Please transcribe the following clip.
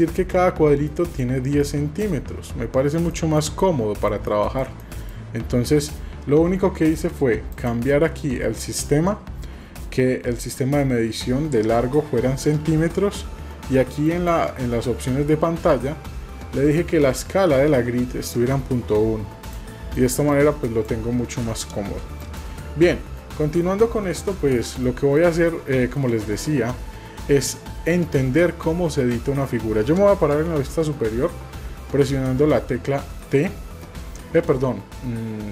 decir que cada cuadrito tiene 10 centímetros. Me parece mucho más cómodo para trabajar. Entonces lo único que hice fue cambiar aquí el sistema, que el sistema de medición de largo fueran centímetros, y aquí en las opciones de pantalla le dije que la escala de la grid estuviera en .1, y de esta manera pues lo tengo mucho más cómodo. Bien, continuando con esto, pues lo que voy a hacer, como les decía, es entender cómo se edita una figura. Yo me voy a parar en la vista superior presionando la tecla T,